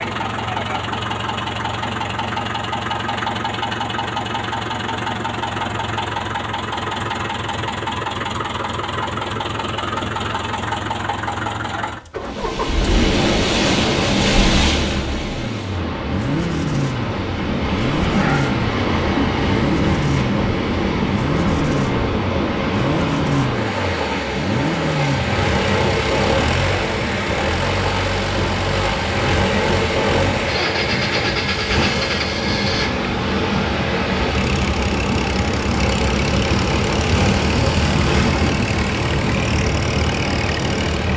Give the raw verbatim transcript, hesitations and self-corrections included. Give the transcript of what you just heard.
(no speech)